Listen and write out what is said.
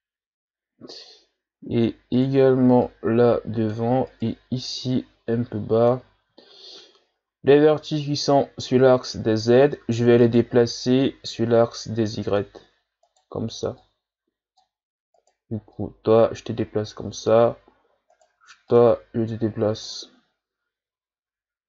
Et également là devant et ici un peu bas. Les vertices qui sont sur l'axe des Z, je vais les déplacer sur l'axe des Y. Comme ça. Du coup, toi, je te déplace comme ça. Toi, je te déplace